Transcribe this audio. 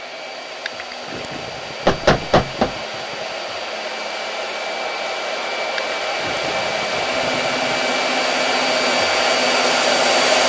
(no speech)